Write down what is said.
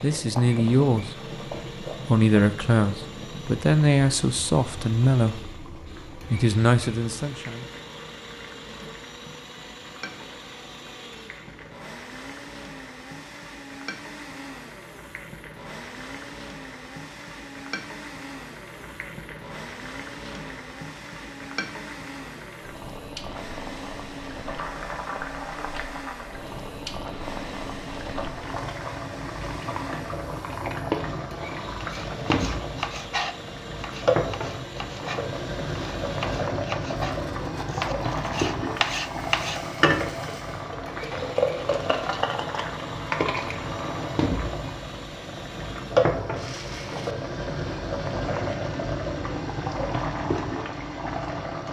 This is nearly yours. Only there are clouds, but then they are so soft and mellow. It is nicer than sunshine.